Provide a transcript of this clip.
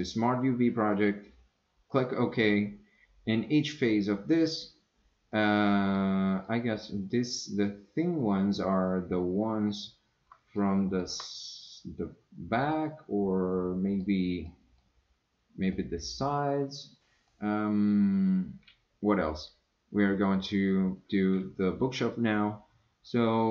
Smart UV project, click OK. In each phase of this, I guess the thin ones are the ones from the back, or maybe the sides. What else? We are going to do the bookshelf now. So